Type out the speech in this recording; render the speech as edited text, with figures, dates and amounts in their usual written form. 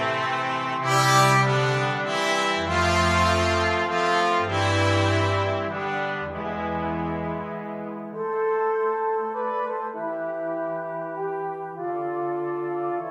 (no speech)